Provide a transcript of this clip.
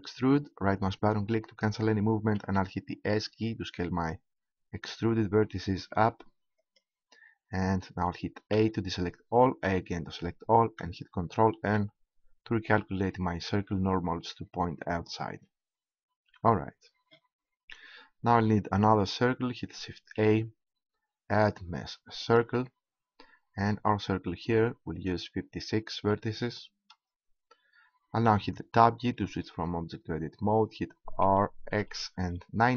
Extrude, right mouse button click to cancel any movement, and I'll hit the S key to scale my extruded vertices up. And now I'll hit A to deselect all, A again to select all, and hit Ctrl N to recalculate my circle normals to point outside. Alright. Now I'll need another circle, hit Shift A, add mesh circle, and our circle here will use 56 vertices. I'll now hit the Tab key to switch from object to edit mode, hit RX and 90